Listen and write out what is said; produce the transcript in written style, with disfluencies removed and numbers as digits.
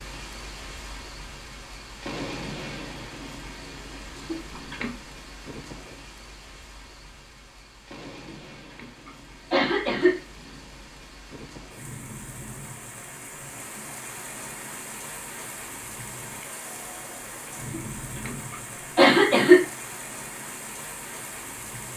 (no speech)